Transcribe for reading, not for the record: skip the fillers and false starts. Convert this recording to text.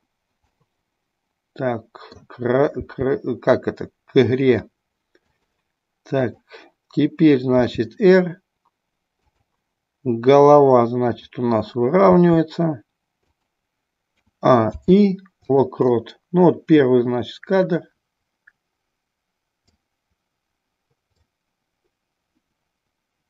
Так, как это? К игре. Так, теперь, значит, R. Голова, значит, у нас выравнивается. И локрот. Ну, вот первый, значит, кадр.